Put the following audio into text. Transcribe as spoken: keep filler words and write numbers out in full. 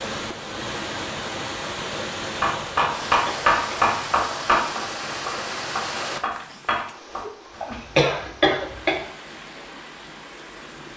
(no speech)